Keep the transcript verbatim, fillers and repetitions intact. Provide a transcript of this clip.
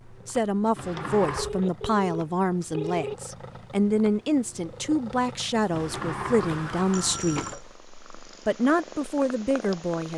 said a muffled voice from the pile of arms and legs, and in an instant two black shadows were flitting down the street. But not before the bigger boy had